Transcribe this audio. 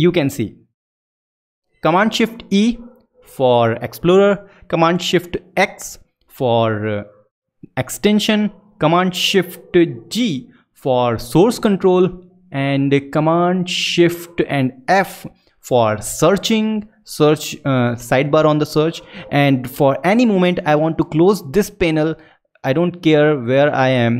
you can see Command Shift E for Explorer, Command Shift X for extension, Command Shift G for source control, and Command Shift and F for searching, sidebar on the search. And for any moment I want to close this panel, I don't care where I am,